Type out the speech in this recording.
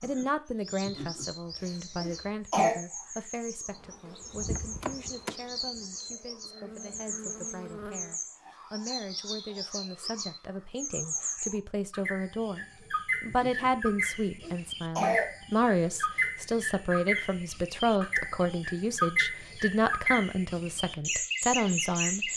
It had not been the grand festival dreamed by the grandfather, a fairy spectacle, with a confusion of cherubim and cupids over the heads of the bride and pair, a marriage worthy to form the subject of a painting to be placed over a door. But it had been sweet and smiling. Marius, still separated from his betrothed according to usage, did not come until the second. Set on his arm,